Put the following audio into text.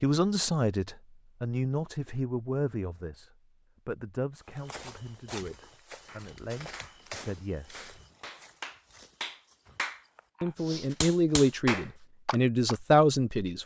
He was undecided, and knew not if he were worthy of this, but the doves counselled him to do it, and at length he said yes. Shamefully and illegally treated, and it is 1,000 pities